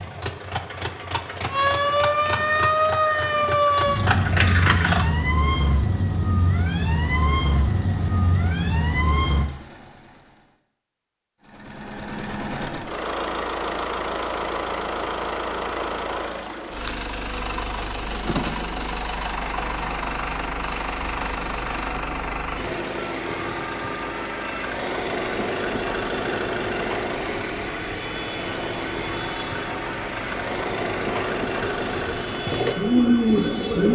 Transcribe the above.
(no speech)